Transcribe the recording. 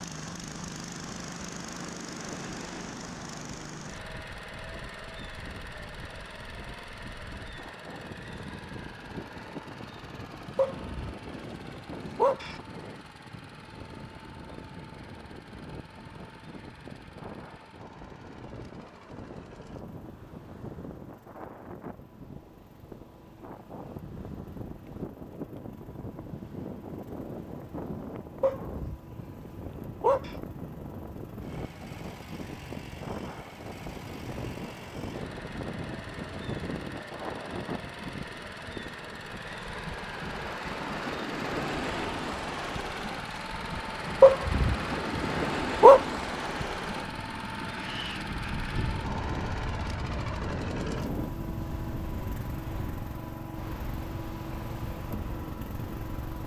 (no speech)